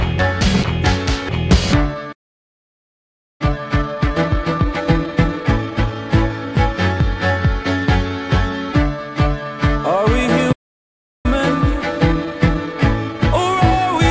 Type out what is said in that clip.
(no speech)